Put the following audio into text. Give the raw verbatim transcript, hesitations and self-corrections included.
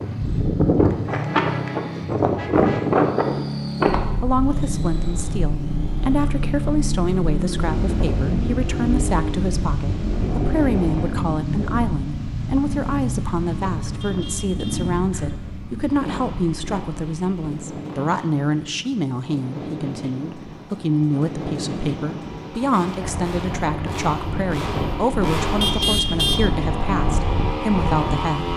along with his flint and steel, and after carefully stowing away the scrap of paper, he returned the sack to his pocket. The prairie man would call it an island, and with your eyes upon the vast, verdant sea that surrounds it, you could not help being struck with the resemblance. The rotten air in a she-male hand, he continued, looking anew at the piece of paper. Beyond extended a tract of chalk prairie, over which one of the horsemen appeared to have passed, him without the head.